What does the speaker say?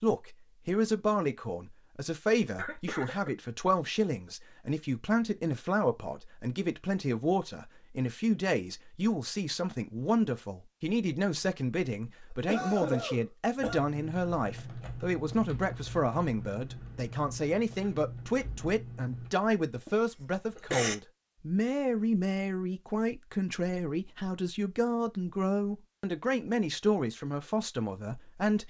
Look, here is a barleycorn. As a favour, you shall have it for 12 shillings, and if you plant it in a flower pot and give it plenty of water, in a few days you will see something wonderful." He needed no second bidding, but ate more than she had ever done in her life, though it was not a breakfast for a hummingbird. They can't say anything but twit twit and die with the first breath of cold. "Mary, Mary, quite contrary, how does your garden grow?" And a great many stories from her foster mother, and